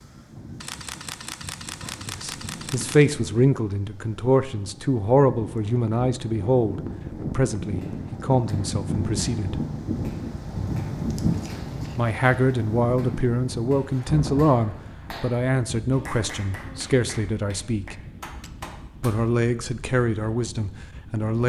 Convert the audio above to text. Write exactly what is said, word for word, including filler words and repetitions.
His face was wrinkled into contortions too horrible for human eyes to behold, but presently he calmed himself and proceeded. My haggard and wild appearance awoke intense alarm, but I answered no question, scarcely did I speak. But our legs had carried our wisdom, and our legs